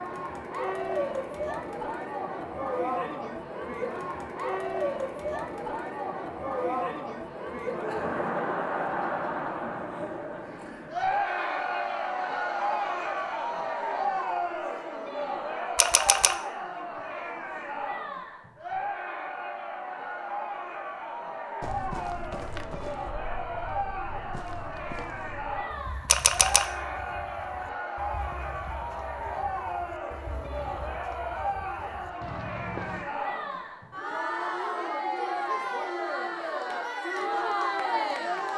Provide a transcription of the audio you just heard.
(no speech)